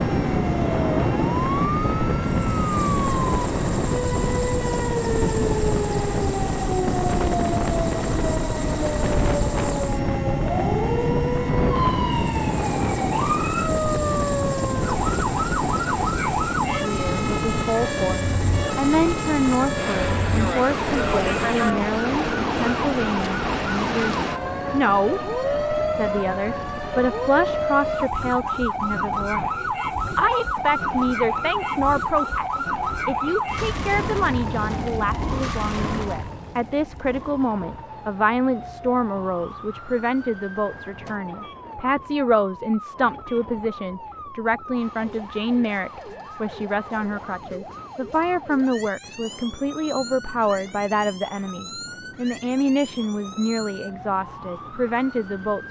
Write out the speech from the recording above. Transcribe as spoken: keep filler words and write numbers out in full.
Would be full force, and then turn northward and force his way through Maryland, Pennsylvania, and New Jersey. "No," said the other, but a flush crossed her pale cheek nevertheless. "I expect neither thanks nor protest. If you take care of the money, John, it will last you as long as you live." At this critical moment, a violent storm arose which prevented the boat's returning. Patsy arose and stumped to a position directly in front of Jane Merrick, where she rested on her crutches. The fire from the works was completely overpowered by that of the enemy, and the ammunition was nearly exhausted, prevented the boat's